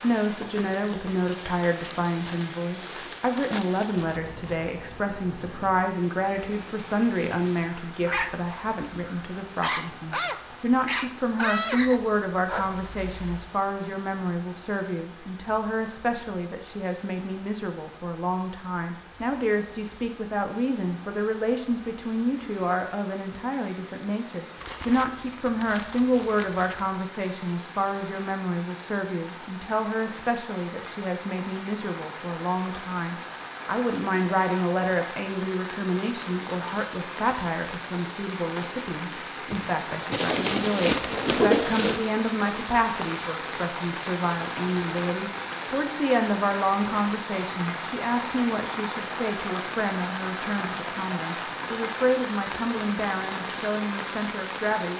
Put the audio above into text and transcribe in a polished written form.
"No," said Janetta, with a note of tired defiance in her voice. "I've written 11 letters to day, expressing surprise and gratitude for sundry unmerited gifts, but I haven't written to the Froplinsons. Do not keep from her a single word of our conversation, as far as your memory will serve you, and tell her especially that she has made me miserable for a long time. Now, dearest, you speak without reason, for the relations between you two are of an entirely different nature. Do not keep from her a single word of our conversation, as far as your memory will serve you, and tell her especially that she has made me miserable for a long time. I wouldn't mind writing a letter of angry recrimination or heartless satire to some suitable recipient. In fact, I should rather enjoy it. But I've come to the end of my capacity for expressing servile amiability. Towards the end of our long conversation, she asked me what she should say to a friend on her return to the convent. I was afraid of my tumbling down and of showing the centre of gravity